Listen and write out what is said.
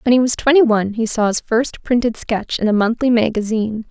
When he was 21, he saw his first printed sketch in a monthly magazine,